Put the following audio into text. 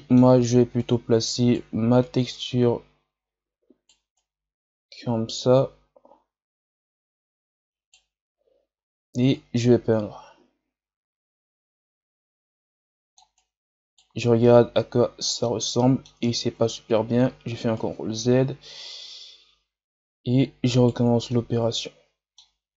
Moi je vais plutôt placer ma texture comme ça. Et je vais peindre. Je regarde à quoi ça ressemble et c'est pas super bien. Je fais un CTRL Z et je recommence l'opération.